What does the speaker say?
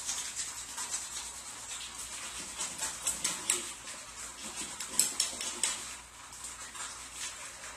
(no speech)